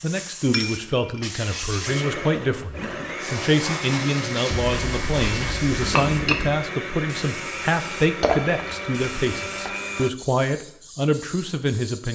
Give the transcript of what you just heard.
The next duty which fell to Lieutenant Pershing was quite different. From chasing Indians and outlaws in the plains, he was assigned to the task of putting some half-baked cadets through their paces. He was quiet, unobtrusive in his opinions,